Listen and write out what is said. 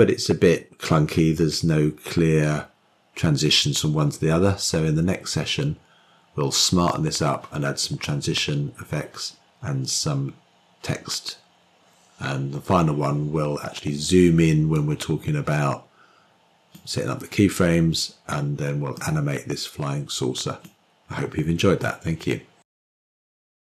but it's a bit clunky. There's no clear transitions from one to the other. So in the next session, we'll smarten this up and add some transition effects and some text. And the final one will actually zoom in when we're talking about setting up the keyframes, and then we'll animate this flying saucer. I hope you've enjoyed that. Thank you.